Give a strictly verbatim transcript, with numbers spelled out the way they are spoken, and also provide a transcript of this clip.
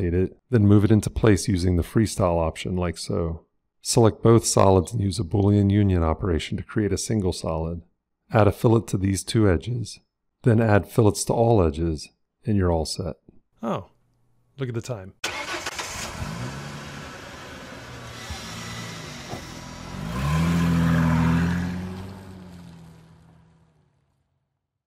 rotate it, then move it into place using the freestyle option like so. Select both solids and use a Boolean union operation to create a single solid. Add a fillet to these two edges. Then add fillets to all edges, and you're all set. Oh, look at the time.